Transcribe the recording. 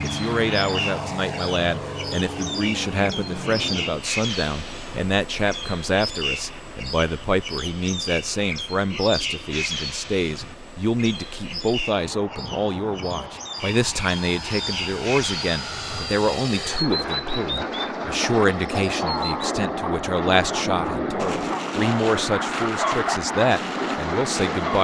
It's your 8 hours out tonight, my lad, and if the breeze should happen to freshen about sundown, and that chap comes after us, and by the piper he means that same, for I'm blessed if he isn't in stays, you'll need to keep both eyes open all your watch. By this time they had taken to their oars again, but there were only 2 of them pulling, a sure indication of the extent to which our last shot had told. 3 more such fool's tricks as that, and we'll say goodbye